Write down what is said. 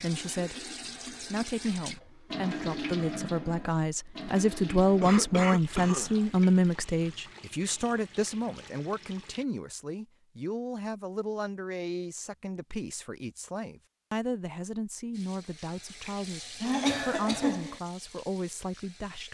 Then she said, "Now take me home," and dropped the lids of her black eyes, as if to dwell once more in fancy on the mimic stage. "If you start at this moment and work continuously, you'll have a little under a second apiece for each slave." Neither the hesitancy nor the doubts of childhood. Her answers in class were always slightly dashed